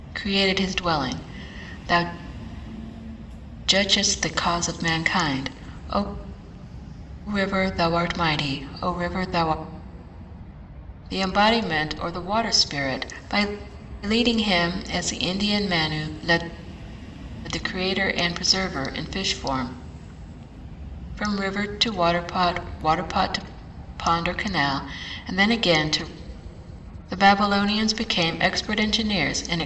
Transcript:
created his dwelling. Thou judgest the cause of mankind. O river, thou art mighty. O river, thou art the embodiment or the water spirit. By leading him as the Indian Manu led the creator and preserver in fish form. From river to water pot to pond or canal, and then again to the Babylonians became expert engineers in